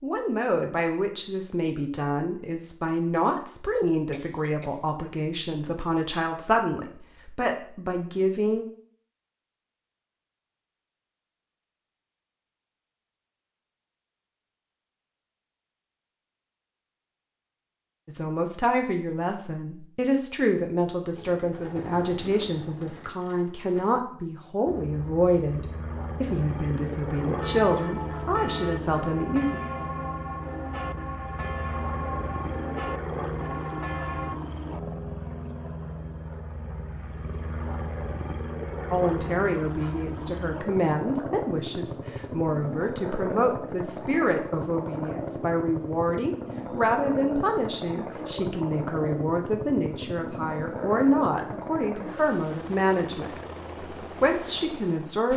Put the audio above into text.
One mode by which this may be done is by not springing disagreeable obligations upon a child suddenly, but by giving It's almost time for your lesson. It is true that mental disturbances and agitations of this kind cannot be wholly avoided. If you had been disobedient children, I should have felt uneasy. Voluntary obedience to her commands and wishes, moreover, to promote the spirit of obedience by rewarding rather than punishing. She can make her rewards of the nature of higher or not, according to her mode of management, whence she can observe